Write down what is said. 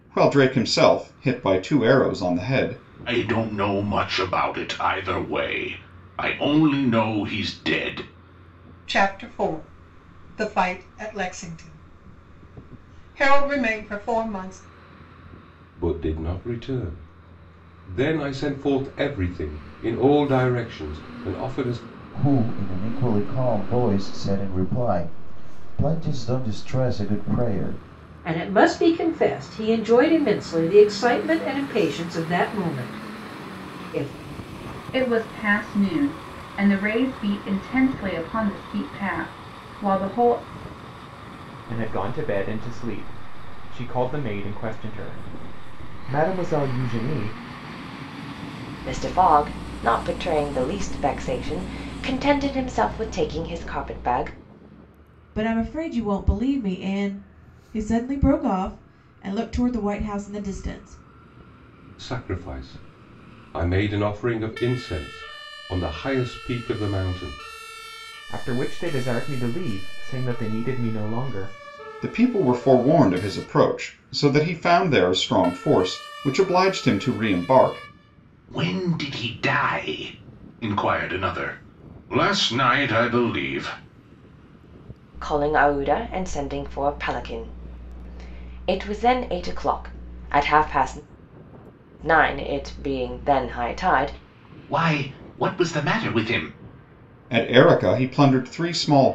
while Drake himself, hit by 2 arrows on the head. I don't know much about it either way. I only know he's dead. Chapter 4. The Fight at Lexington. Harold remained for 4 months, but did not return. Then I sent forth everything in all directions, and offered us, who in an equally calm voice said in reply, "Pledges don't distress a good prayer." And it must be confessed he enjoyed immensely the excitement and impatience of that moment. It was past noon, and the rays beat intensely upon the steep path, while the whole had gone to bed and to sleep. She called the maid and questioned her. Mademoiselle Eugenie. Mr. Fogg, not betraying the least vexation, contented himself with taking his carpet-bag. "But I'm afraid you won't believe me, and..." He suddenly broke off and looked toward the White House in the distance. Sacrifice. I made an offering of incense on the highest peak of the mountain. After which they desired me to leave, saying that they needed me no longer. The people were forewarned of his approach, so that he found there a strong force, which obliged him to re-embark. "When did he die?" inquired another. "Last night, I believe." Calling Aouda and sending for a palanquin. It was then 8 o'clock. At 9:30, it being then high tide. "Why, what was the matter with him?" At Arica he plundered 3 small